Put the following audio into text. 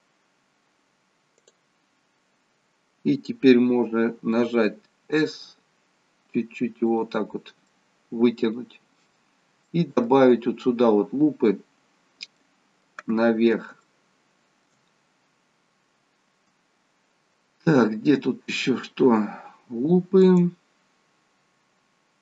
И теперь можно нажать S, чуть-чуть его вот так вот вытянуть. И добавить вот сюда вот лупы наверх. Так, где тут еще что? Лупы.